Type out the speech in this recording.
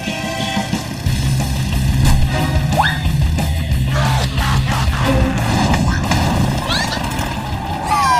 (no speech)